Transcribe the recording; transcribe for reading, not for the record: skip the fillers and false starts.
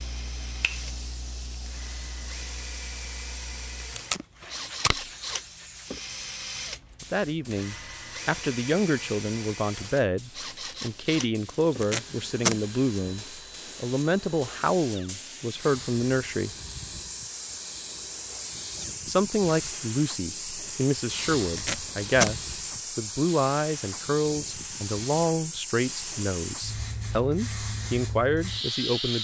That evening, after the younger children were gone to bed, and Katy and Clover were sitting in the blue room, a lamentable howling was heard from the nursery. Something like Lucy, a Mrs. Sherwood, I guess, with blue eyes and curls and a long, straight nose. "Ellen?" he inquired as he opened the